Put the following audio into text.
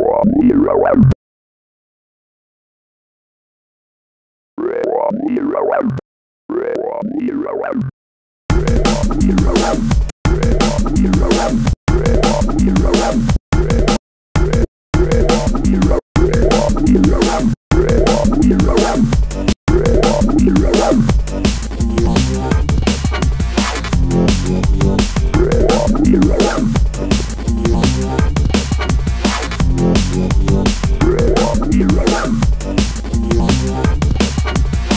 (no speech)